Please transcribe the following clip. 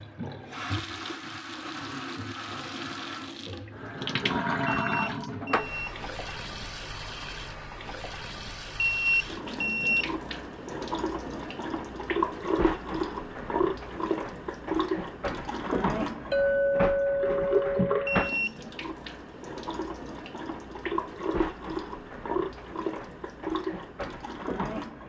(no speech)